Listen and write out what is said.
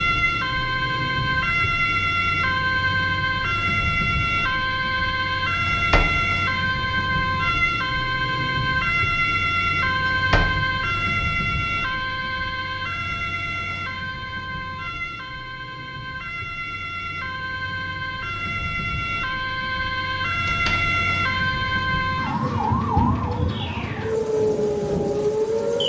(no speech)